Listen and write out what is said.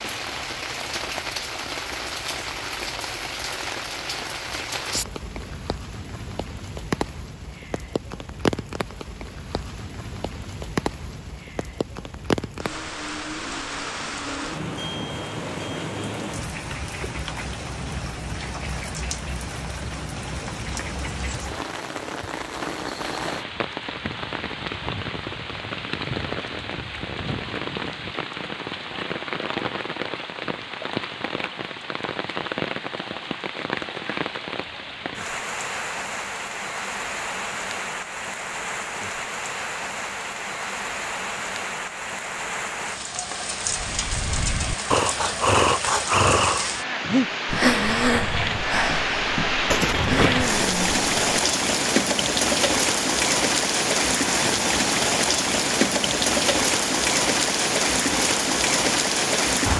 (no speech)